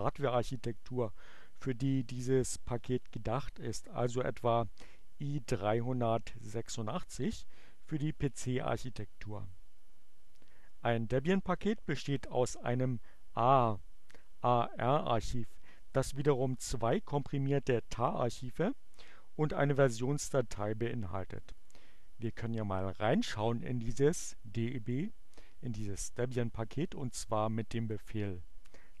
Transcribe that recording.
Hardware-Architektur, für die dieses Paket gedacht ist, also etwa i386 für die PC-Architektur. Ein Debian-Paket besteht aus einem AR-Archiv, das wiederum 2 komprimierte TAR-Archive und eine Versionsdatei beinhaltet. Wir können ja mal reinschauen in dieses DEB, in dieses Debian-Paket, und zwar mit dem Befehl